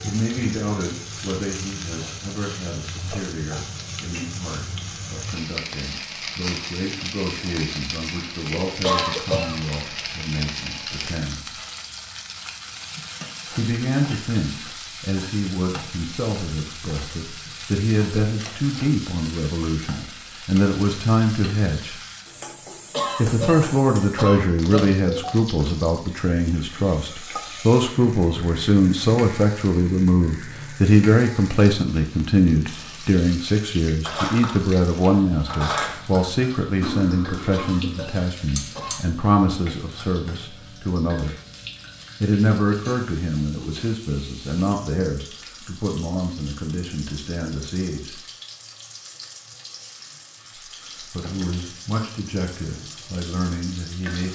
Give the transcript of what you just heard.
He maybe doubted whether he had ever had a superior in the art of conducting those great negotiations on which the welfare of the Commonwealth of Nations depends. He began to think, as he would himself have expressed it, that he had betted too deep on the revolution, and that it was time to hedge. If the First Lord of the Treasury really had scruples about betraying his trust, those scruples were soon so effectually removed that he very complacently continued, during 6 years, to eat the bread of one master, while secretly sending professions of attachment and promises of service to another. It had never occurred to him that it was his business, and not theirs, to put Mons in a condition to stand a siege. But he was much dejected by learning that he need